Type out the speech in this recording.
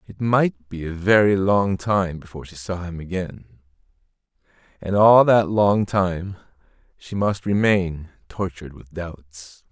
It might be a very long time before she saw him again. And all that long time she must remain tortured with doubts.